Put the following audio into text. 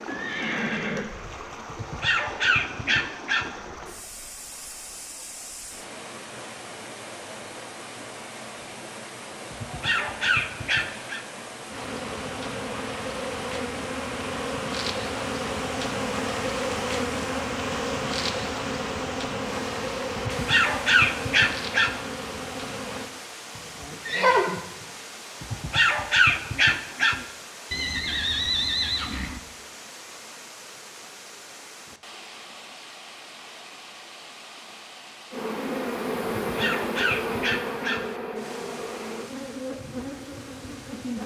(no speech)